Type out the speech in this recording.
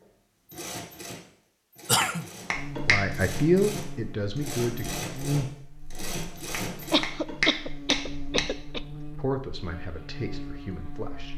I feel it does me good to... Porthos might have a taste for human flesh.